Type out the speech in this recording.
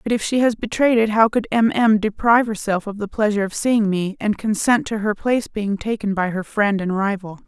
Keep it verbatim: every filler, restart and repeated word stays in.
But if she has betrayed it, how could M M deprive herself of the pleasure of seeing me, and consent to her place being taken by her friend and rival?